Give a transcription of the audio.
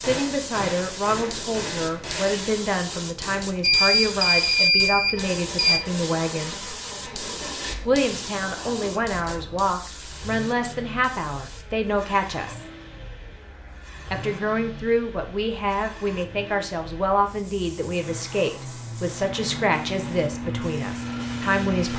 Sitting beside her, Ronald told her what had been done from the time when his party arrived and beat off the natives attacking the wagon. Williamstown, only 1 hour's walk, run less than half hour. They'd no catch us. After going through what we have, we may think ourselves well off indeed that we have escaped with such a scratch as this between us. Time when his